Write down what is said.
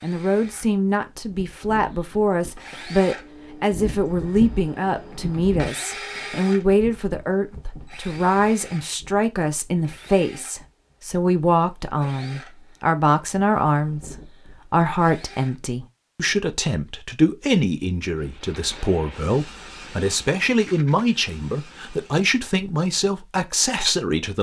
and the road seemed not to be flat before us, but as if it were leaping up to meet us, and we waited for the earth to rise and strike us in the face. So we walked on, our box in our arms, our heart empty. You should attempt to do any injury to this poor girl, and especially in my chamber, that I should think myself accessory to the